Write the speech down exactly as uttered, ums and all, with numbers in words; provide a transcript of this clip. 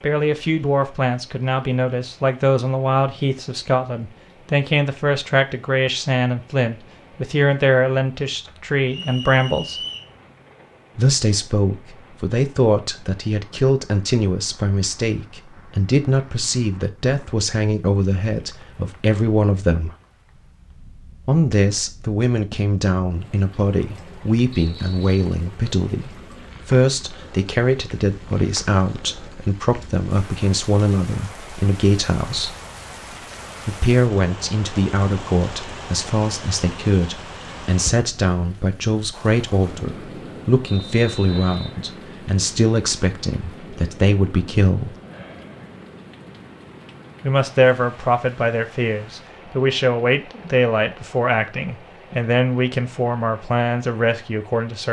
Barely a few dwarf plants could now be noticed, like those on the wild heaths of Scotland. Then came the first tract of greyish sand and flint, with here and there a lentish tree and brambles. Thus they spoke, for they thought that he had killed Antinous by mistake, and did not perceive that death was hanging over the head of every one of them. On this the women came down in a body, weeping and wailing bitterly. First they carried the dead bodies out, and propped them up against one another in the gatehouse. The pair went into the outer court as fast as they could, and sat down by Jove's great altar, looking fearfully round, and still expecting that they would be killed. We must therefore profit by their fears, but we shall await daylight before acting, and then we can form our plans of rescue according to